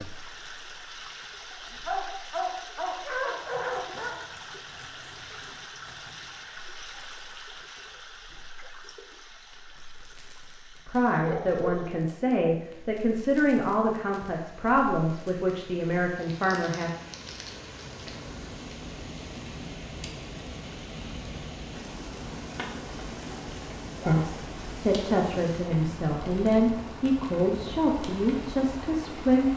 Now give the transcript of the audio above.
Pride that one can say that considering all the complex problems with which the American farmer has said Chester to himself, and then he called sharply just as Frank